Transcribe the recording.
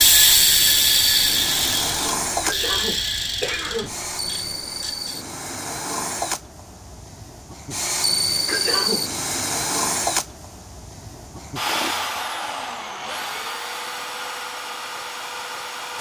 (no speech)